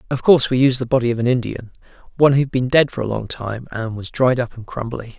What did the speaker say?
Of course we used the body of an Indian, one who'd been dead for a long time and was dried up and crumbly.